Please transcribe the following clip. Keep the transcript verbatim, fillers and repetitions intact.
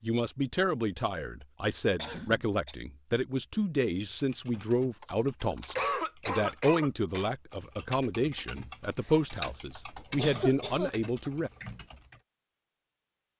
"You must be terribly tired," I said, recollecting that it was two days since we drove out of Tomsk, and that owing to the lack of accommodation at the post houses, we had been unable to rest.